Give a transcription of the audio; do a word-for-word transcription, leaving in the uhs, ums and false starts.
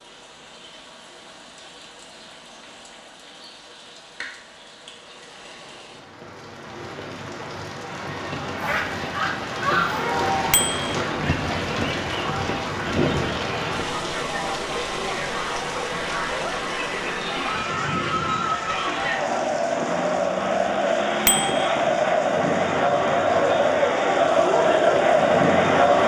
(no speech)